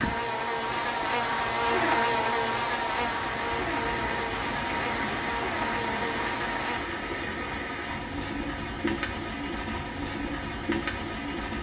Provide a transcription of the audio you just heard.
(no speech)